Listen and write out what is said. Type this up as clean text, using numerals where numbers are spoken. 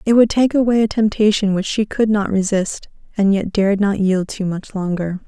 It would take away a temptation which she could not resist, and yet dared not yield to much longer.